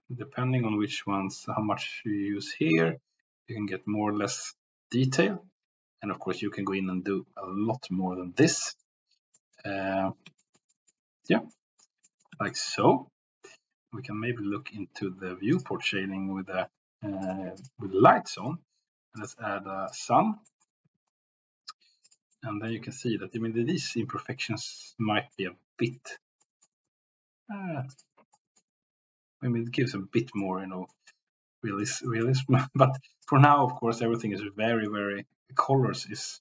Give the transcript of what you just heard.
depending on which ones, how much you use here, you can get more or less detail. And of course, you can go in and do a lot more than this. Yeah, like so. We can maybe look into the viewport shading with the lights on. Let's add a sun. And then you can see that, I mean, these imperfections might be a bit, I mean, it gives a bit more, you know, realism. But for now, of course, everything is very, very, colors is